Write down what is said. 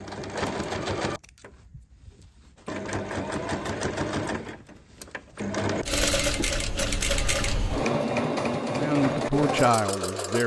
And the poor child was very